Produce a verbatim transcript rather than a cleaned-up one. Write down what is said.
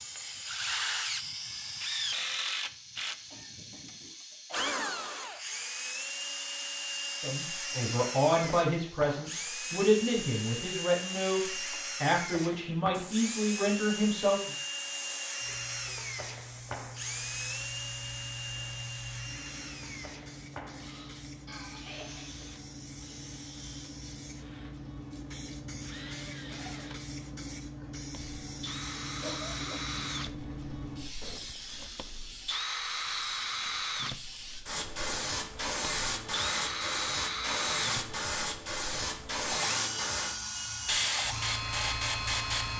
Overawed by his presence, would admit him with his retinue, after which he might easily render himself